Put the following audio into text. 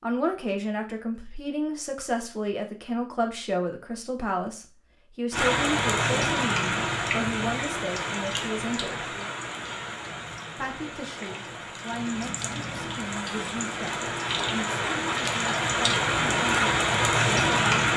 On one occasion, after competing successfully at the Kennel Club show at the Crystal Palace, he was taken to a coaching meeting where he won the stake in which he was injured. Happy to sleep, lying next to his skin with his back, and his skin was